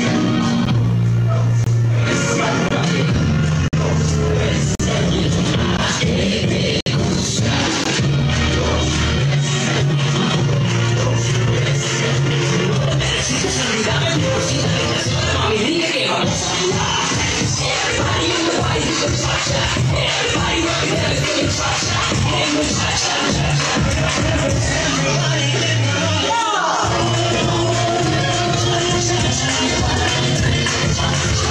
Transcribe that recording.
(no speech)